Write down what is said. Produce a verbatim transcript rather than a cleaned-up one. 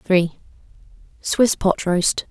three. Swiss pot roast.